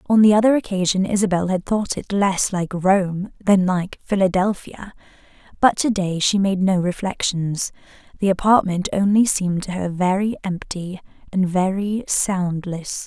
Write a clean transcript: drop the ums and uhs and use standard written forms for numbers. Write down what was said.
On the other occasion, Isabel had thought it less like Rome than like Philadelphia, but today she made no reflections. The apartment only seemed to her very empty and very soundless.